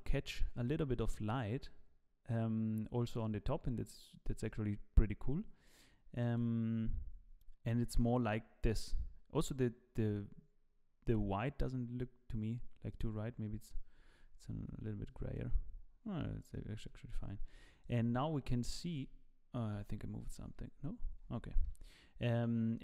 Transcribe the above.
catch a little bit of light also on the top, and that's actually pretty cool. And it's more like this. Also the white doesn't look to me like too right. Maybe it's a little bit grayer. Oh, it's actually fine. And now we can see, I think I moved something. No? Okay. And